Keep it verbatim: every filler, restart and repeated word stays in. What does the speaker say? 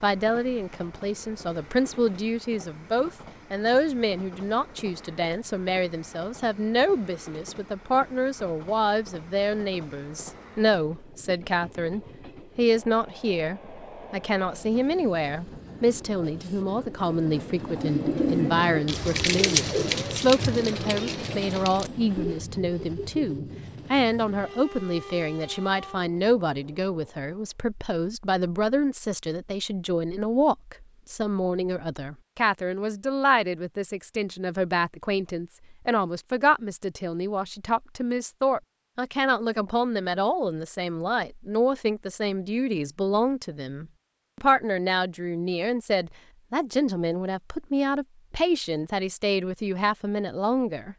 Fidelity and complaisance are the principal duties of both, and those men who do not choose to dance or marry themselves have no business with the partners or wives of their neighbours." "No," said Catherine, "he is not here. I cannot see him anywhere." Miss Tilney, to whom all the commonly frequented environs were familiar, spoke of them in terms which made her all eagerness to know them too, and on her openly fearing that she might find nobody to go with her, it was proposed by the brother and sister that they should join in a walk some morning or other. Catherine was delighted with this extension of her Bath acquaintance, and almost forgot Mister Tilney while she talked to Miss Thorpe. "I cannot look upon them at all in the same light, nor think the same duties belong to them." The partner now drew near and said, "That gentleman would have put me out of patience had he stayed with you half a minute longer."